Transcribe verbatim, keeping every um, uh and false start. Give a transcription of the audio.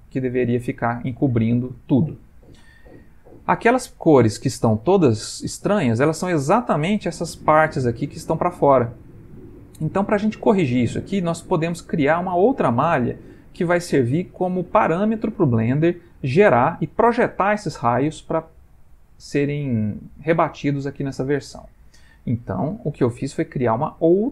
que deveria ficar encobrindo tudo. Aquelas cores que estão todas estranhas, elas são exatamente essas partes aqui que estão para fora. Então, para a gente corrigir isso aqui, nós podemos criar uma outra malha que vai servir como parâmetro para o Blender gerar e projetar esses raios para serem rebatidos aqui nessa versão. Então, o que eu fiz foi criar uma outra